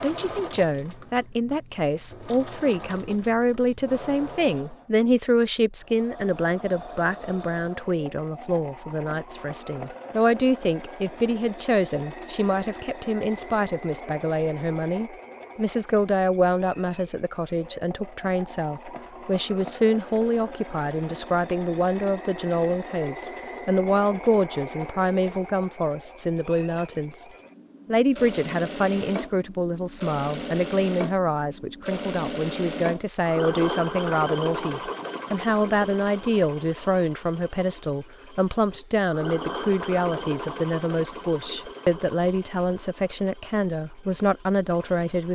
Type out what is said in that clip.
Don't you think, Joan, that in that case all three come invariably to the same thing?" Then he threw a sheepskin and a blanket of black and brown tweed on the floor for the night's resting. "Though I do think if Biddy had chosen, she might have kept him in spite of Miss Baggalay and her money." Mrs. Gildea wound up matters at the cottage and took train south, where she was soon wholly occupied in describing the wonder of the Jenolan Caves and the wild gorges and primeval gum forests in the Blue Mountains. Lady Bridget had a funny, inscrutable little smile and a gleam in her eyes which crinkled up when she was going to say or do something rather naughty. And how about an ideal dethroned from her pedestal and plumped down amid the crude realities of the nethermost bush? That Lady Tallant's affectionate candour was not unadulterated with